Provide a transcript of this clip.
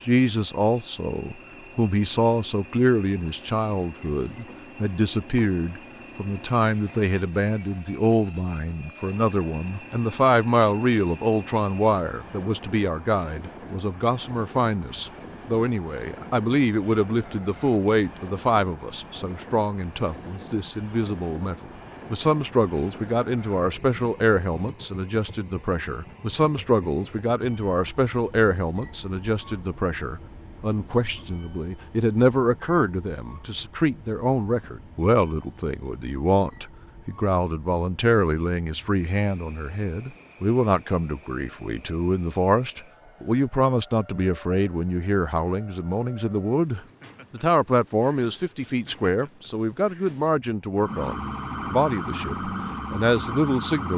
Jesus also, whom he saw so clearly in his childhood, had disappeared from the time that they had abandoned the old mine for another one, and the 5-mile reel of Ultron wire that was to be our guide was of gossamer fineness, though anyway, I believe it would have lifted the full weight of the 5 of us, so strong and tough was this invisible metal. With some struggles, we got into our special air helmets and adjusted the pressure. Unquestionably, it had never occurred to them to secrete their own record. "Well, little thing, what do you want?" he growled involuntarily, laying his free hand on her head. "We will not come to grief, we two, in the forest. Will you promise not to be afraid when you hear howlings and moanings in the wood?" The tower platform is 50 feet square, so we've got a good margin to work on. The body of the ship, and as the little signal